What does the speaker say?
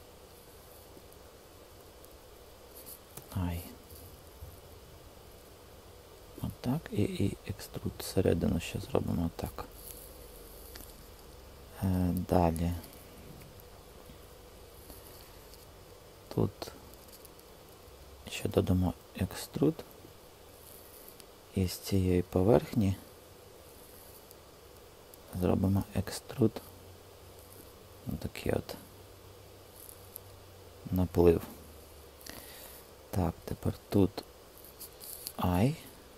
Отак. І екструд всередину ще зробимо так. Далі. Тут ще додамо екструд. І з цієї поверхні зробимо екструд. Отакий от наплив. Так, тепер тут I